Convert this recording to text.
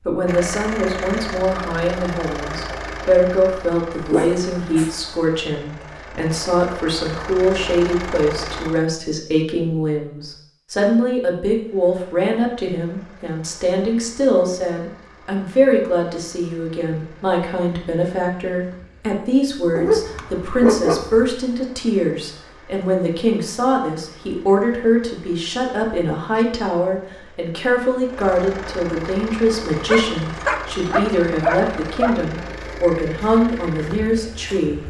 But when the sun was once more high in the heavens, Ferko felt the blazing heat scorch him, and sought for some cool, shady place to rest his aching limbs. Suddenly a big wolf ran up to him, and standing still said, "I'm very glad to see you again, my kind benefactor." At these words, the princess burst into tears, and when the king saw this, he ordered her to be shut up in a high tower and carefully guarded till the dangerous magician should either have left the kingdom or been hung on the nearest tree.